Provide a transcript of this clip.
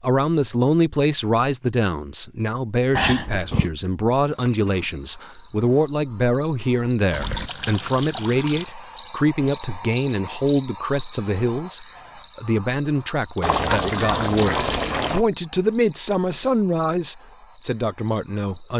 Around this lonely place rise the downs, now bare sheep pastures and broad undulations, with a wart-like barrow here and there, and from it radiate, creeping up to gain and hold the crests of the hills, the abandoned trackways of that forgotten world. "Pointed to the midsummer sunrise," said Dr. Martineau,